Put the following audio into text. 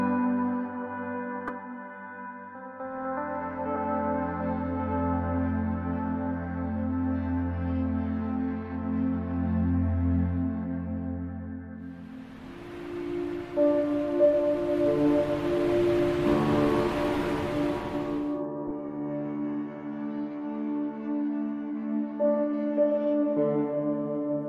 (no speech)